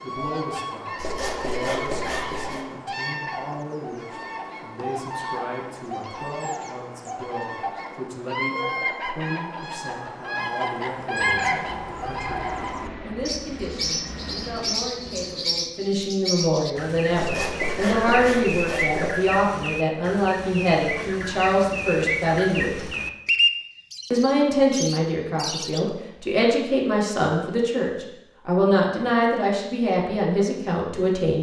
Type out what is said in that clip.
They subscribe to a 12-ounce bill, which levied 20% on all the records of the country. In this condition, he felt more incapable of finishing the memorial than ever. And the harder he worked at it, the oftener that unlucky headache King Charles I got into it. It is my intention, my dear Copperfield, to educate my son for the church. I will not deny that I should be happy on his account to attain